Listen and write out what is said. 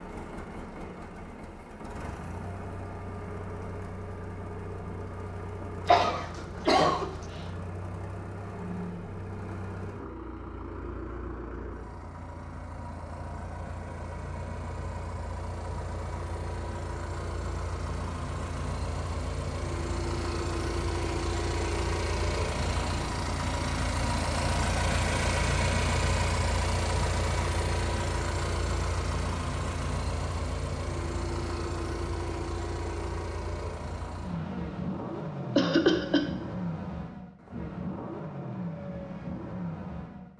(no speech)